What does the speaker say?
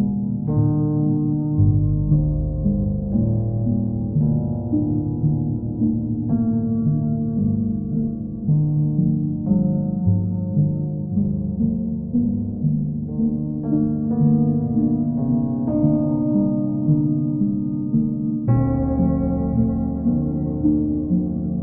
(no speech)